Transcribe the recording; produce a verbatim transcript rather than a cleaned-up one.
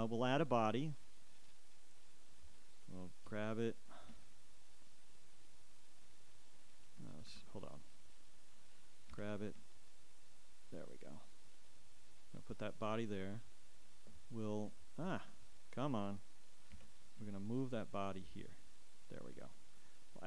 Uh, we'll add a body. We'll grab it. No, hold on. Grab it. There we go. I'll put that body there. We'll, ah, come on. We're going to move that body here. There we go. We'll